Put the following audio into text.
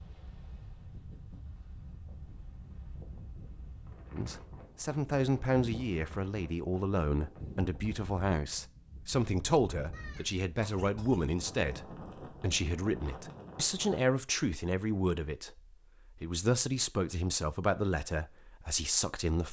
£7,000 a year for a lady all alone, and a beautiful house. Something told her that she had better write woman instead, and she had written it. There was such an air of truth in every word of it. It was thus that he spoke to himself about the letter as he sucked in the